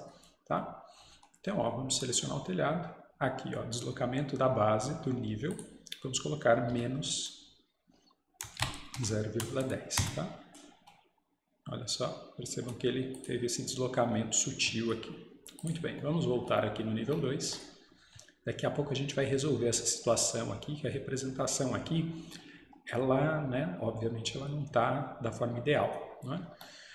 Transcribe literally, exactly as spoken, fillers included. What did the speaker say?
tá? Então, ó, vamos selecionar o telhado. Aqui, ó, deslocamento da base do nível. Vamos colocar menos zero vírgula dez, tá? Olha só, percebam que ele teve esse deslocamento sutil aqui. Muito bem, vamos voltar aqui no nível dois. Daqui a pouco a gente vai resolver essa situação aqui, que a representação aqui, ela, né, obviamente, ela não está da forma ideal, não é?